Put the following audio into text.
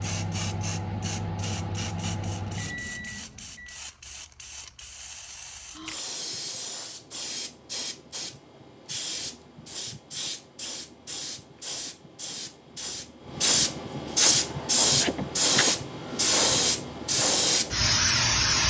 (no speech)